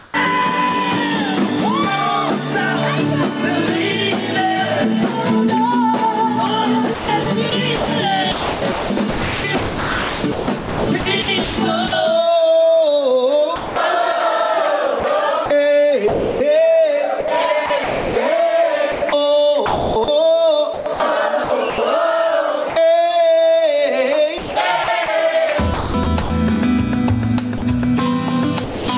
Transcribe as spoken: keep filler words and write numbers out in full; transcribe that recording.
(no speech)